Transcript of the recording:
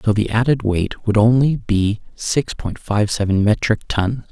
so the added weight would only be 6.57 metric tons.